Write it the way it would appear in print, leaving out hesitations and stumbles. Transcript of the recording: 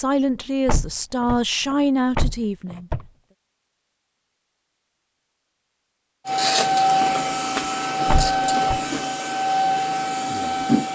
silently as the stars shine out at evening.